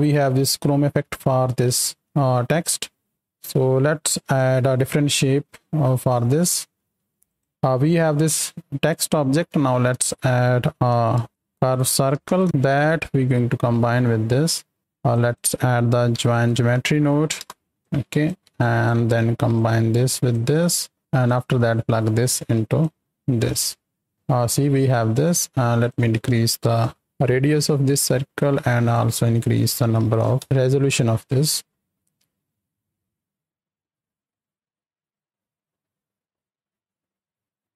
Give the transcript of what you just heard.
we have this chrome effect for this text. So let's add a different shape for this. We have this text object. Now let's add a curve circle that we're going to combine with this. Let's add the join geometry node. Okay, and then combine this with this, and after that plug this into this. See, we have this. Let me decrease the radius of this circle and also increase the number of resolution of this.